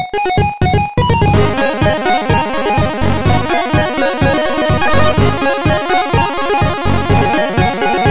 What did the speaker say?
(no speech)